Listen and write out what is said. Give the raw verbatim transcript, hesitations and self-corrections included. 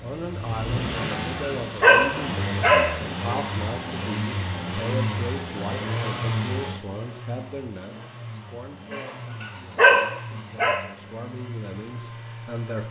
On an island in the middle of a windy day, some half-knot geese, or a great white-throated blue swans had their nest, scornful of company and delighted birds and swarming lemmings, and their